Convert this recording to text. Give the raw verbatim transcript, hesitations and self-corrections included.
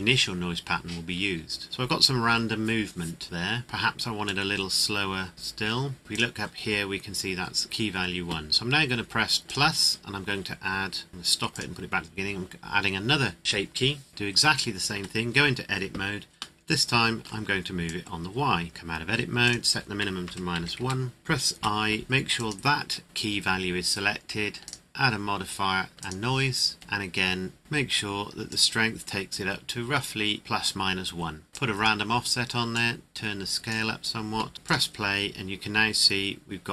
initial noise pattern will be used. So I've got some random movement there. Perhaps I wanted a little slower still. If we look up here, we can see that's key value one. So I'm now going to press plus, and I'm going to add, I'm going to stop it and put it back to the beginning. I'm adding another shape key, do exactly the same thing, go into edit mode. This time I'm going to move it on the Y. Come out of edit mode, set the minimum to minus one, press I, make sure that key value is selected, add a modifier and noise, and again make sure that the strength takes it up to roughly plus minus one. Put a random offset on there, turn the scale up somewhat, press play, and you can now see we've got